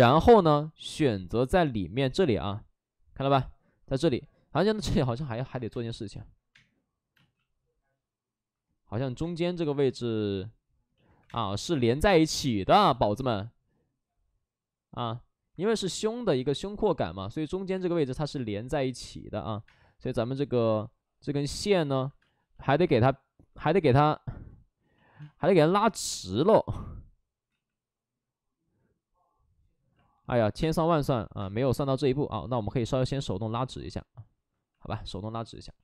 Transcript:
然后呢选择在里面这里啊，看到吧，在这里，好像这里好像还得做件事情，好像中间这个位置啊是连在一起的，宝子们啊，因为是胸的一个胸廓感嘛，所以中间这个位置它是连在一起的啊，所以咱们这根线呢还得给它拉直喽。哎呀，千算万算啊，没有算到这一步啊，那我们可以稍微先手动拉直一下，好吧，手动拉直一下。